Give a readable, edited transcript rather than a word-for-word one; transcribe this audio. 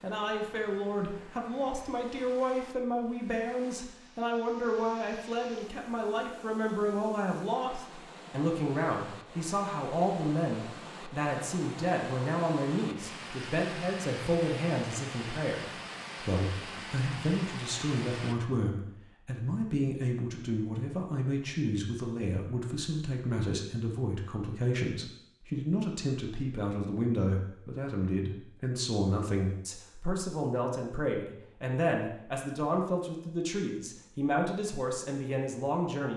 And I, fair lord, have lost my dear wife and my wee bairns, and I wonder why I fled and kept my life, remembering all I have lost. And looking round, he saw how all the men that had seemed dead were now on their knees, with bent heads and folded hands as if in prayer. Well, I have vowed to destroy that white worm, and my being able to do whatever I may choose with the lair would facilitate matters and avoid complications. She did not attempt to peep out of the window, but Adam did, and saw nothing. Percival knelt and prayed, and then, as the dawn filtered through the trees, he mounted his horse and began his long journey